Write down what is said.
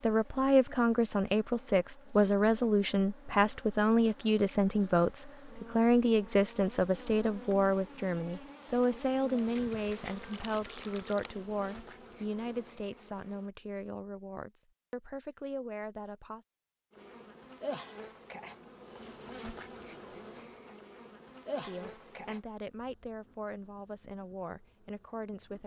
The reply of Congress on April 6 was a resolution, passed with only a few dissenting votes, declaring the existence of a state of war with Germany. Though assailed in many ways and compelled to resort to war, the United States sought no material rewards. We were perfectly aware that and that it might therefore involve us in a war, in accordance with